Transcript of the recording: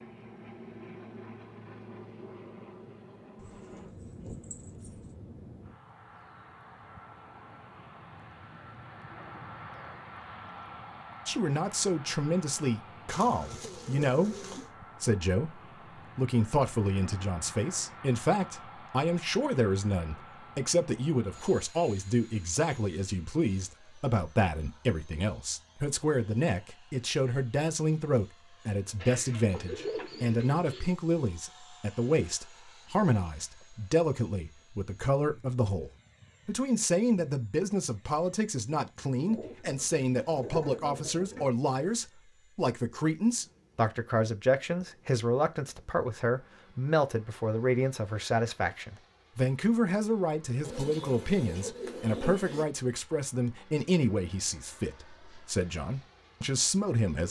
You were not so tremendously calm, you know, said Joe, looking thoughtfully into John's face. In fact, I am sure there is none, except that you would of course always do exactly as you pleased about that and everything else. Hood squared the neck. It showed her dazzling throat at its best advantage, and a knot of pink lilies at the waist harmonized delicately with the color of the whole. Between saying that the business of politics is not clean and saying that all public officers are liars, like the Cretans. Dr. Carr's objections, his reluctance to part with her, melted before the radiance of her satisfaction. Vancouver has a right to his political opinions and a perfect right to express them in any way he sees fit, said John, which smote him as